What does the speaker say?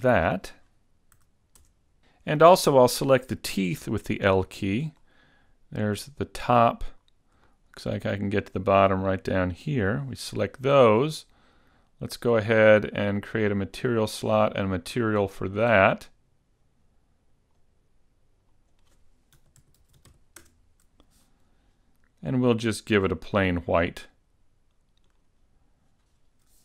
that. And also I'll select the teeth with the L key. There's the top. Looks like I can get to the bottom right down here. We select those. Let's go ahead and create a material slot and a material for that. And we'll just give it a plain white.